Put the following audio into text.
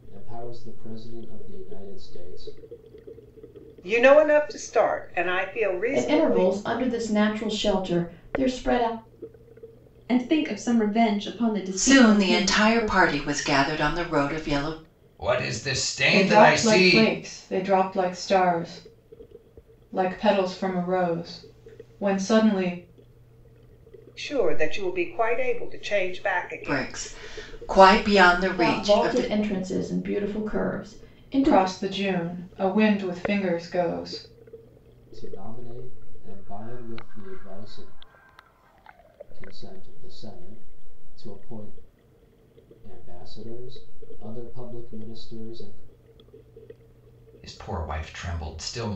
Empowers the President of the United States. You know enough to start, and I feel reasonably... At intervals, under this natural shelter, they're spread out... And think of some revenge upon the deceased. Soon the entire party was gathered on the road of yellow... What is this stain that I see? They dropped like flakes. They dropped like stars. Like petals from a rose. When suddenly... Sure that you will be quite able to change back again. Bricks. Quite beyond the reach of the entrances and beautiful curves. Across the June, a wind with fingers goes. To nominate and by with the advice and consent of the Senate, to appoint ambassadors, other public ministers, and... His poor wife trembled, still